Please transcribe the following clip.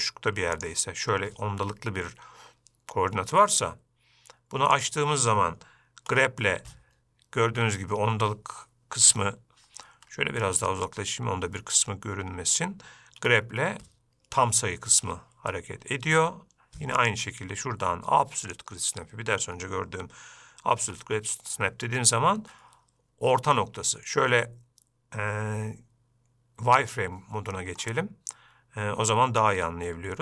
boşlukta bir yerdeyse, şöyle ondalıklı bir koordinatı varsa, bunu açtığımız zaman grep'le gördüğünüz gibi ondalık kısmı, şöyle biraz daha uzaklaşayım, onda bir kısmı görünmesin. Grep'le tam sayı kısmı hareket ediyor. Yine aynı şekilde şuradan absolute grid snap'i, bir ders önce gördüğüm absolute grid snap dediğim zaman orta noktası. Şöyle wireframe moduna geçelim. O zaman daha iyi anlayabiliyoruz.